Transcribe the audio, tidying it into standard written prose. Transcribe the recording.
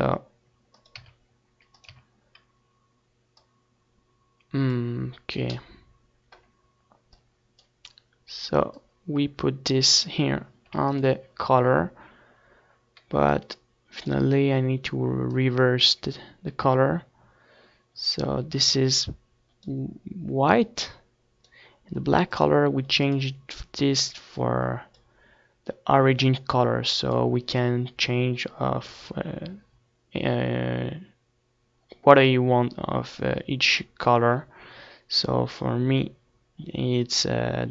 Okay, so we put this here on the color, but finally I need to reverse the color. So this is white. In the black color we changed this for the origin color, so we can change of what do you want of each color. So for me it's